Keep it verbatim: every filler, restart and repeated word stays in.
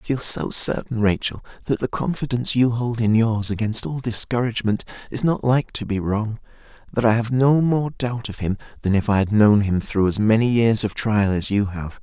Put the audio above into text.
Feel so certain, Rachel, that the confidence you hold in yours against all discouragement is not like to be wrong, that I have no more doubt of him than if I had known him through as many years of trial as you have.